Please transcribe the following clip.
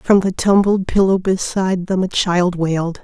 From the tumbled pillow beside them a child wailed.